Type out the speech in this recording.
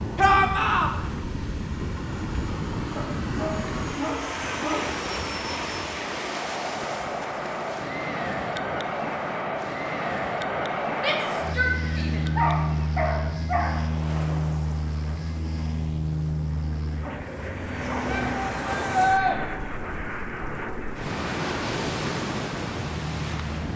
(no speech)